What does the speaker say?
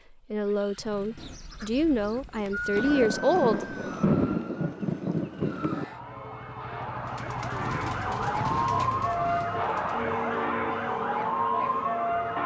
in a low tone. "Do you know I am 30 years old?"